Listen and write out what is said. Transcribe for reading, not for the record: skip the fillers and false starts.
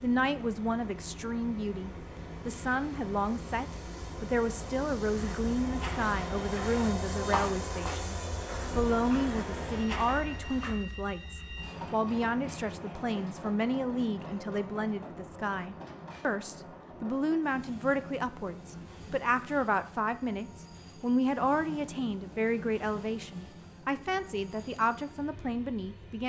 The night was one of extreme beauty. The sun had long set, but there was still a rosy gleam in the sky over the ruins of the railway station. Below me was the city already twinkling with lights, while beyond it stretched the plains for many a league until they blended with the sky. First, the balloon mounted vertically upwards, but after about 5 minutes, when we had already attained a very great elevation, I fancied that the objects on the plain beneath began